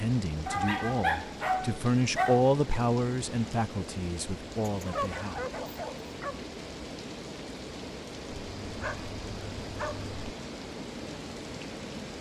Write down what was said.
intending to do all, to furnish all the powers and faculties with all that they have.